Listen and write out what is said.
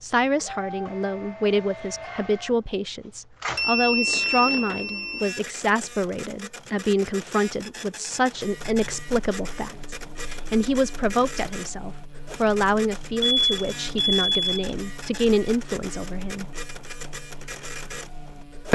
Cyrus Harding alone waited with his habitual patience, although his strong mind was exasperated at being confronted with such an inexplicable fact, and he was provoked at himself for allowing a feeling to which he could not give a name to gain an influence over him.